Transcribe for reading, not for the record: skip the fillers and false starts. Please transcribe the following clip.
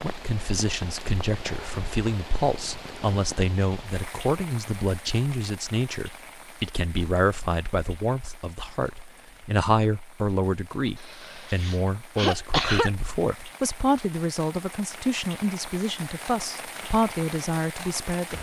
What can physicians conjecture from feeling the pulse, unless they know that according as the blood changes its nature, it can be rarefied by the warmth of the heart in a higher or lower degree, and more or less quickly than before? Was partly the result of a constitutional indisposition to fuss, partly a desire to be spared the